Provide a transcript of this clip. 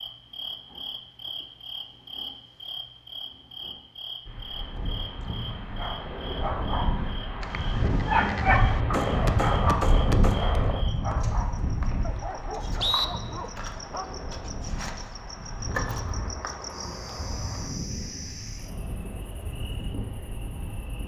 (no speech)